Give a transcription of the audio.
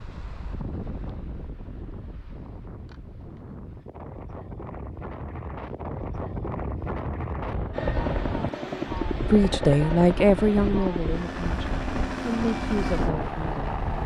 Free today, like every young noble in the country, and make use of their freedom.